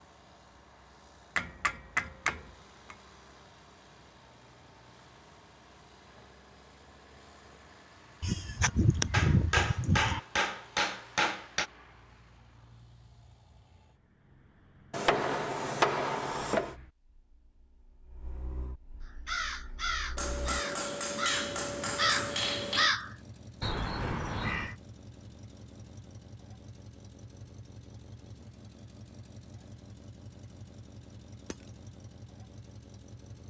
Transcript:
(no speech)